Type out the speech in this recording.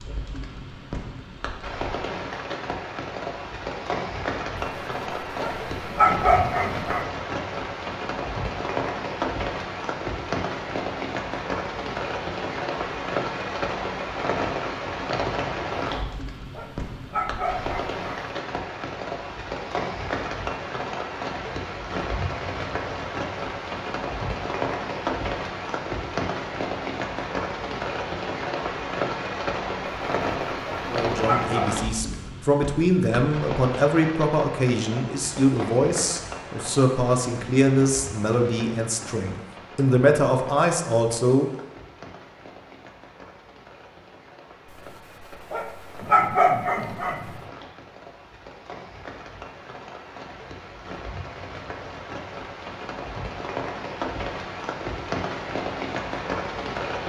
ABCs. From between them, upon every proper occasion, issued a voice of surpassing clearness, melody and strength. In the matter of eyes also,